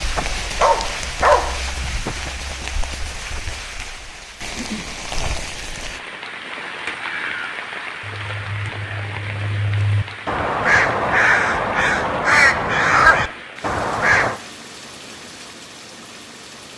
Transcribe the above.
(no speech)